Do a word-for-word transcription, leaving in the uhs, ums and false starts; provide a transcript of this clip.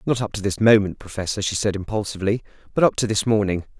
"Not up to this moment, Professor," she said impulsively, "but up to this morning.